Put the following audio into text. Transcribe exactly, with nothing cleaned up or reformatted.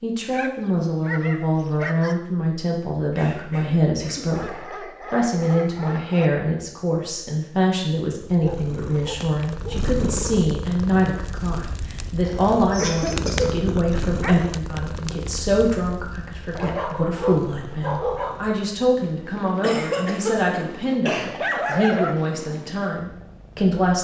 He trailed the muzzle of the revolver around from my temple to the back of my head as he spoke, pressing it into my hair in its course in a fashion that was anything but reassuring. She couldn't see, and neither could Kai, that all I wanted was to get away from everybody and get so drunk I could forget what a fool I'd been. I just told him to come on over, and he said I could depend on it. He wouldn't waste any time. Can blast